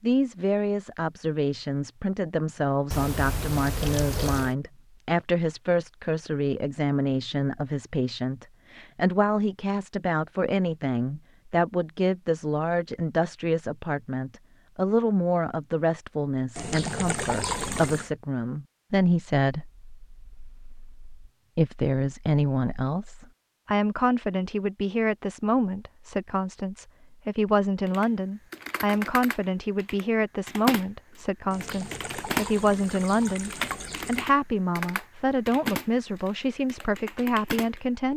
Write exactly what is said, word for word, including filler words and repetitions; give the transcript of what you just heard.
These various observations printed themselves on Doctor Martineau's mind after his first cursory examination of his patient, and while he cast about for anything that would give this large, industrious apartment a little more of the restfulness and comfort of a sick room. Then he said, "If there is anyone else?" "I am confident he would be here at this moment," said Constance, "if he wasn't in London. I am confident he would be here at this moment," said Constance, "if he wasn't in London. And happy, Mamma. Fleda, don't look miserable. She seems perfectly happy and contented."